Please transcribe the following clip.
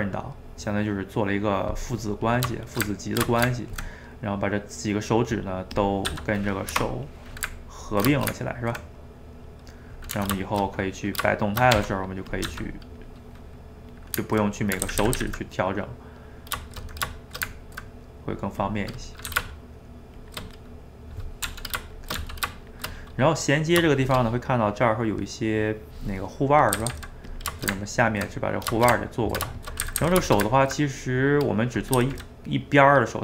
导，相当于就是做了一个父子关系、父子级的关系，然后把这几个手指呢都跟这个手合并了起来，是吧？那我们以后可以去摆动态的时候，我们就可以去，就不用去每个手指去调整，会更方便一些。然后衔接这个地方呢，会看到这儿会有一些那个护腕，是吧？就我们下面去把这护腕给做过来。然后这个手的话，其实我们只做一边的手。